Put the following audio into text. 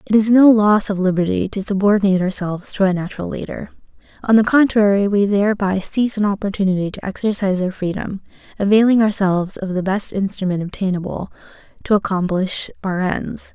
It is no loss of liberty to subordinate ourselves to a natural leader. On the contrary, we thereby seize an opportunity to exercise our freedom, availing ourselves of the best instrument obtainable to accomplish our ends.